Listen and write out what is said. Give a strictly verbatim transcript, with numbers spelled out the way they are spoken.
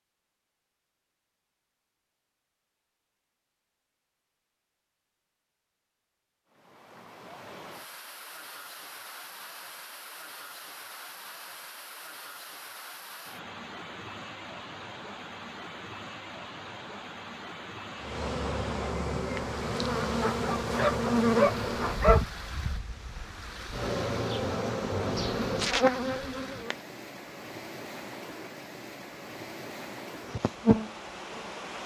Fantastico.